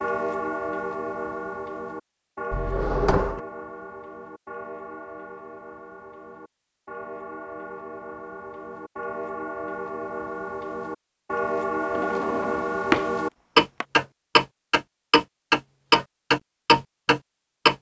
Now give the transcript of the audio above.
(no speech)